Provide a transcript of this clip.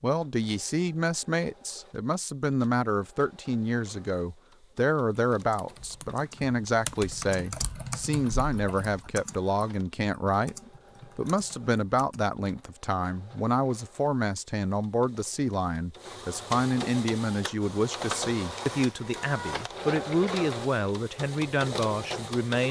Well, do ye see, messmates? It must have been the matter of 13 years ago, there or thereabouts, but I can't exactly say, seeing's I never have kept a log and can't write. But must have been about that length of time, when I was a foremast hand on board the Sea Lion, as fine an Indiaman as you would wish to see. With you to the Abbey, for it will be as well that Henry Dunbar should remain